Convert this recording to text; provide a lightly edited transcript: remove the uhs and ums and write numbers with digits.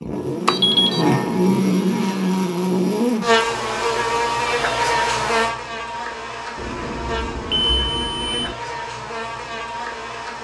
(no speech)